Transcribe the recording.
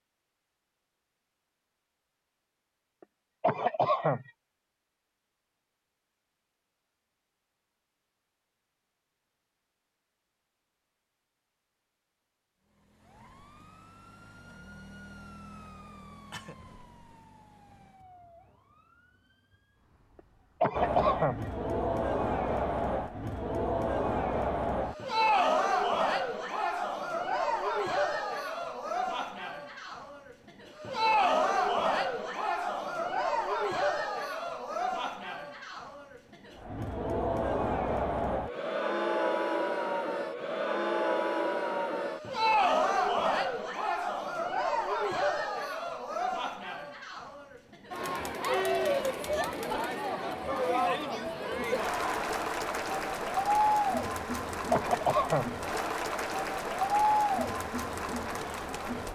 (no speech)